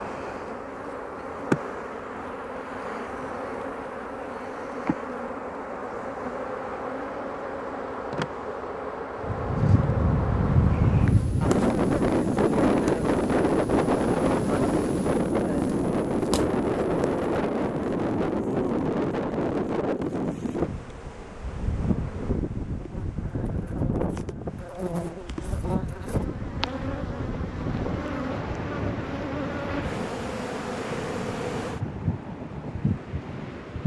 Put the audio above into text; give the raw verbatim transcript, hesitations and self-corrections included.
(no speech)